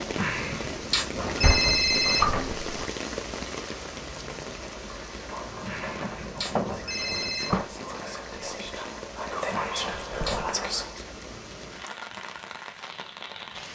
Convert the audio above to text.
(no speech)